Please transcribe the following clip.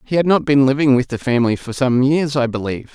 He had not been living with the family for some years, I believe.